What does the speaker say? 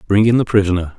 Bring in the prisoner.